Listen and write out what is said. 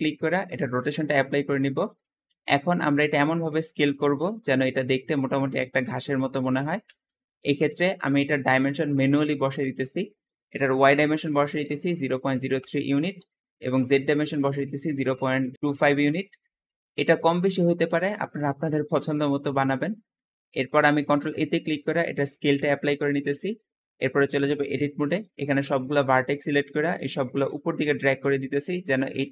Click করে এটা রোটেশনটা apply করে নিব। এখন আমরা এটা এমনভাবে স্কেল করব যেন এটা দেখতে মোটামুটি একটা ঘাসের মতো মনে হয়। এই ক্ষেত্রে আমি এটার ডাইমেনশন ম্যানুয়ালি বসিয়ে দিতেছি। এটার ওয়াই ডাইমেনশন বসিয়ে দিতেছি 0.03 ইউনিট এবং জেড ডাইমেনশন বসিয়ে দিতেছি 0.25 ইউনিট। এটা কম বেশি হতে পারে, আপনারা আপনাদের পছন্দ মতো বানাবেন। এরপর আমি কন্ট্রোল এতে ক্লিক করে এটা স্কেলটা অ্যাপ্লাই করে নিতেছি। এরপরে চলে যাবে এডিট মোডে। এখানে সবগুলো ভার্টেক্স সিলেক্ট করে এই সবগুলো উপর দিকে ড্র্যাগ করে দিতেছি যেন এই